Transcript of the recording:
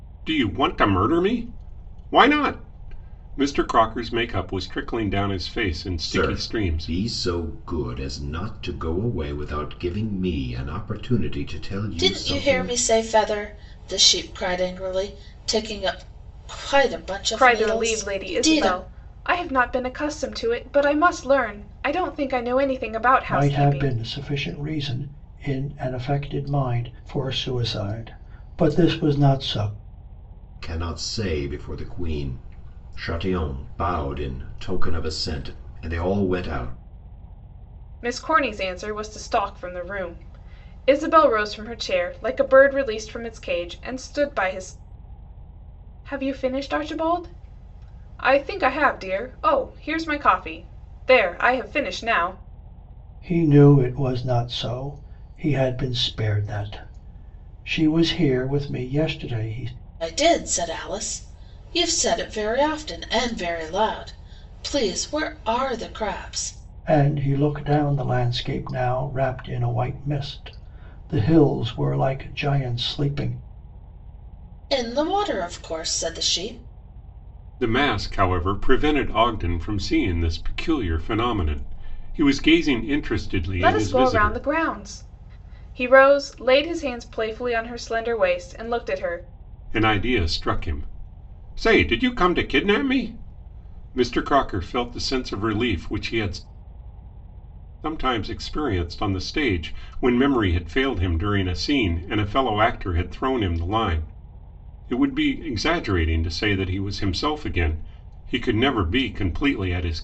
"Do you want to murder me?" "Why not?" Mr. Crocker's make up was trickling down his face in sticky streams. "Be so good as not to go away without giving me an opportunity to tell you something." "Didn't you hear me say feather?" the sheep cried angrily, taking up quite a bunch of needles. "Cried the relieved Lady Isabel. I have not been accustomed to it, but I must learn. I don't think I know anything about housekeeping." Might have been sufficient reason in an affected mind for suicide, but this was not so. "Cannot say before the Queen." Chatillon bowed in token of assent, and they all went out. Miss Corny's answer was to stalk from the room. Isabel rose from her chair, like a bird released from its cage, and stood by his... "Have you finished, Archibald?" "I think I have, dear. Oh, here's my coffee. There, I have finished now." He knew it was not so. He had been spared that. "She was here with me yesterday," he said. "I did," said Alice. "You've said it very often and very loud. Please, where are the crabs?" And he looked down the landscape now wrapped in a white mist. The hills were like giants sleeping. "In the water, of course," said the sheep. The mask, however, prevented Ogden from seeing this peculiar phenomenon. He was gazing interestedly at his visitor. "Let us go around the grounds." He rose, laid his hands playfully on her slender waist, and looked at her. An idea struck him. "Say, did you come to kidnap me?" Mr. Crocker felt the sense of relief which he had sometimes experienced on the stage when memory had failed him during a scene and a fellow actor had thrown him the line. It would be exaggerating to say that he was himself again. He could never be completely at his